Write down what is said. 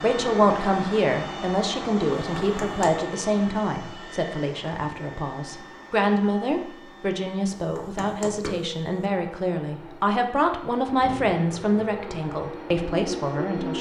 Rachel won't come here unless she can do it and keep her pledge at the same time, said Felicia after a pause. Grandmother, Virginia spoke without hesitation and very clearly, I have brought one of my friends from the rectangle. Safe place for her until